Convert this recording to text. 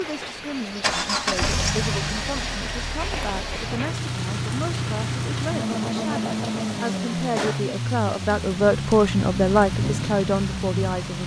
this discrimination includes visible consumption, which has come about at the domestic house of most classes is relatively shallow, as compared with the eclat of that overt portion of their life that is carried on before the eyes of